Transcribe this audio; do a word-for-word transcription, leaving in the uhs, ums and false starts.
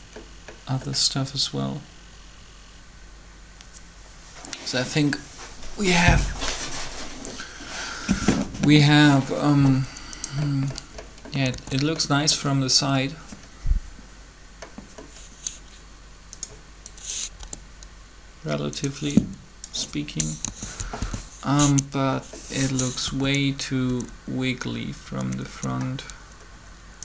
other stuff as well. So I think we have we have um, yeah, it, it looks nice from the side. Relatively speaking, um, but it looks way too wiggly from the front.